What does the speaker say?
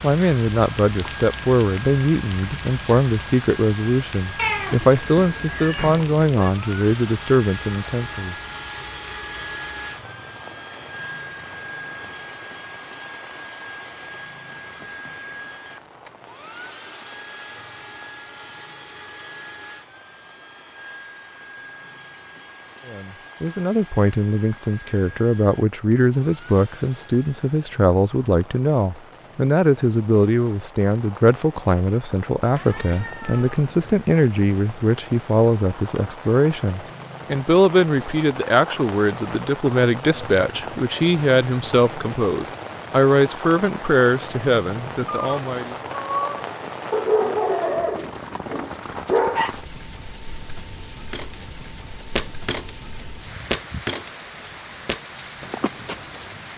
My man would not budge a step forward. They mutinied and formed a secret resolution. If I still insisted upon going on, to raise a disturbance in the country. There's another point in Livingstone's character about which readers of his books and students of his travels would like to know, and that is his ability to withstand the dreadful climate of Central Africa, and the consistent energy with which he follows up his explorations. And Bilibin repeated the actual words of the diplomatic dispatch, which he had himself composed. I raise fervent prayers to heaven that the Almighty...